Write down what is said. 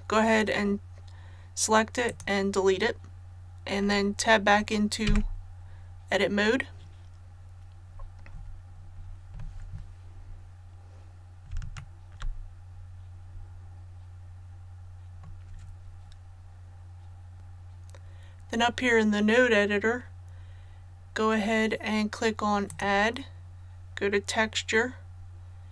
go ahead and select it and delete it, and then tab back into edit mode. Then up here in the node editor, go ahead and click on add, go to texture,